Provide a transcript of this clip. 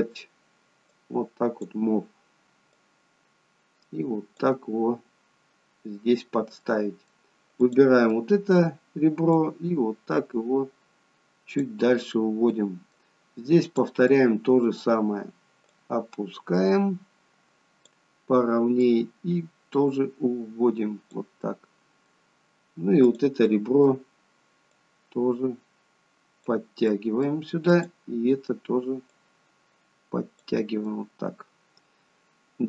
вот так вот move. И вот так его здесь подставить. Выбираем вот это ребро и вот так его чуть дальше уводим. Здесь повторяем то же самое. Опускаем поровнее и тоже уводим вот так. Ну и вот это ребро тоже подтягиваем сюда. И это тоже подтягиваем вот так.